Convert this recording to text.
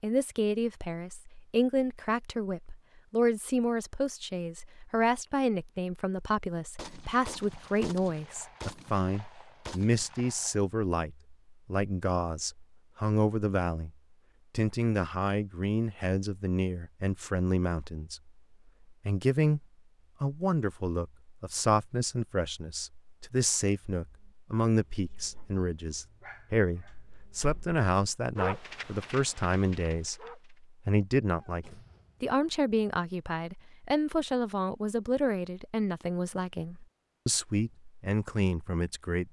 In this gaiety of Paris, England cracked her whip. Lord Seymour's postchaise, harassed by a nickname from the populace, passed with great noise. A fine, misty silver light, like gauze, hung over the valley, tinting the high green heads of the near and friendly mountains, and giving a wonderful look of softness and freshness to this safe nook among the peaks and ridges. Harry slept in a house that night for the first time in days, and he did not like it. The armchair being occupied, M. Fauchelevent was obliterated and nothing was lacking. It was sweet and clean from its great